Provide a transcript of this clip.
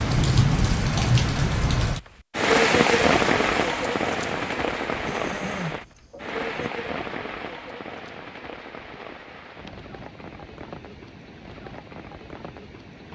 (no speech)